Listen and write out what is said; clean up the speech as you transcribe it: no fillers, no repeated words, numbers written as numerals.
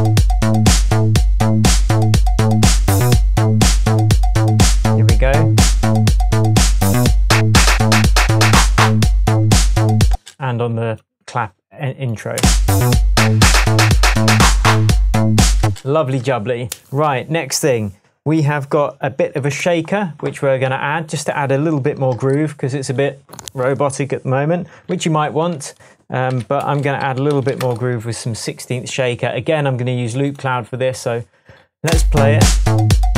Here we go. And on the clap intro. Lovely jubbly. Right, next thing. We have got a bit of a shaker, which we're going to add, just to add a little bit more groove, because it's a bit robotic at the moment, which you might want. But I'm going to add a little bit more groove with some 16th shaker. Again, I'm going to use Loop Cloud for this, so let's play it.